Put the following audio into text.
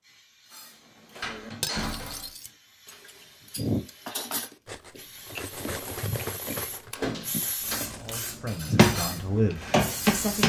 All friends have gone to live. Except for